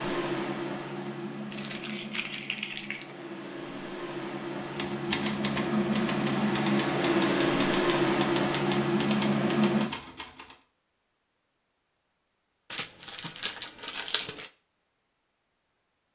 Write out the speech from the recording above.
(no speech)